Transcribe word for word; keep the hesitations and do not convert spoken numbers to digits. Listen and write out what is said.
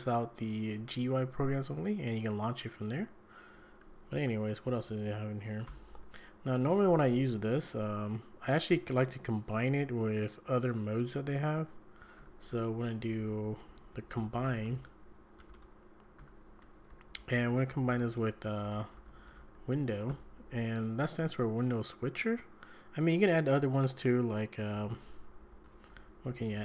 out the G U I programs only, and you can launch it from there. But anyways, what else does it have in here? Now normally when I use this, um, I actually like to combine it with other modes that they have. So we're gonna do the combine, and we're gonna combine this with uh, window, and that stands for window switcher. I mean, you can add other ones too, like um, what can you add?